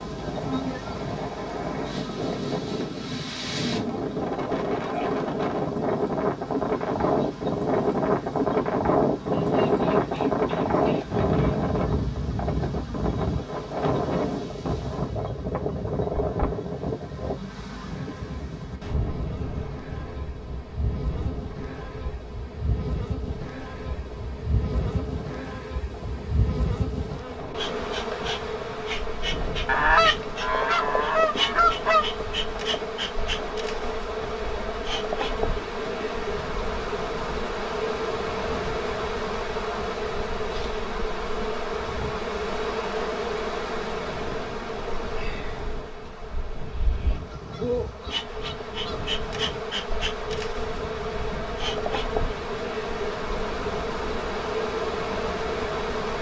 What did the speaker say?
(no speech)